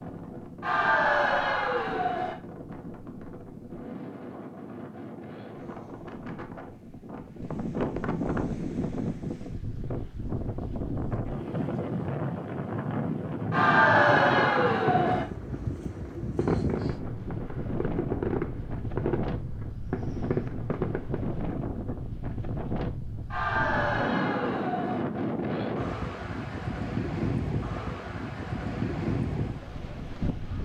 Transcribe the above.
(no speech)